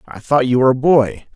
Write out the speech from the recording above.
I thought you were a boy.